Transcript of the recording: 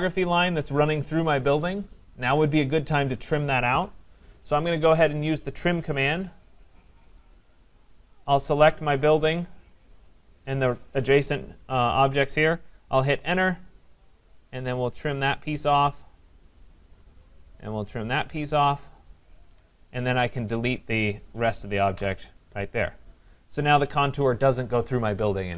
line that's running through my building. Now would be a good time to trim that out. So I'm going to go ahead and use the trim command. I'll select my building and the adjacent objects here. I'll hit enter, and then we'll trim that piece off, and we'll trim that piece off, and then I can delete the rest of the object right there. So now the contour doesn't go through my building anymore.